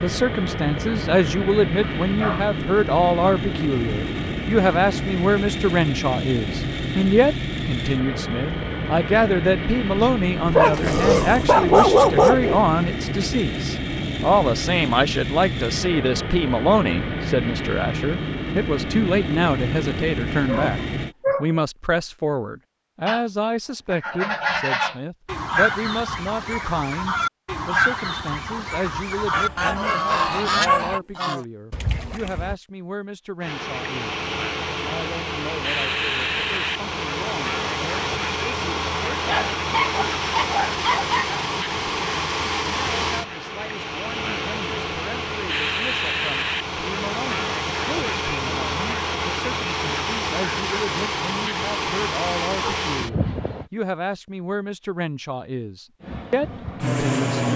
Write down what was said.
The circumstances, as you will admit when you have heard all, are peculiar. You have asked me where Mr. Renshaw is. And yet," continued Smid, "I gather that P. Maloney, on the other hand, actually wishes to hurry on its decease." "All the same, I should like to see this P. Maloney," said Mr. Asher. It was too late now to hesitate or turn back. We must press forward. "As I suspected," said Smith. "But we must not repine. The circumstances, as you will admit when you have heard all, are peculiar. You have asked me where Mr. Renshaw is. I don't know what I say, but there's something wrong there. This is perfect. Without the slightest warning comes this peremptory dismissal from P. Maloney. Who is P. Maloney? The circumstances, as you will admit when you have heard all, are peculiar. You have asked me where Mr. Renshaw is. Yet," continued Smith,